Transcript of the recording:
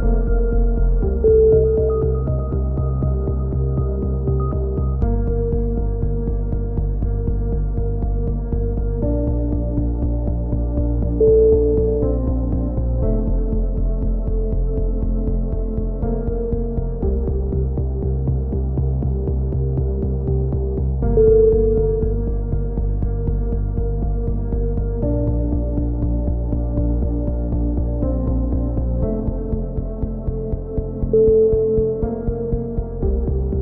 (no speech)